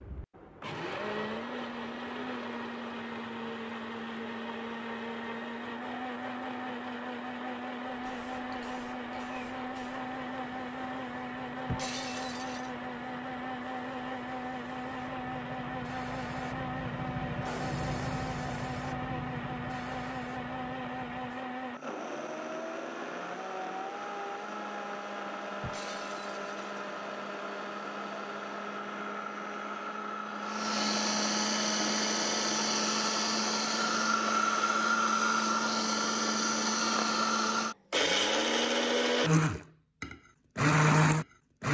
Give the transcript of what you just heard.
(no speech)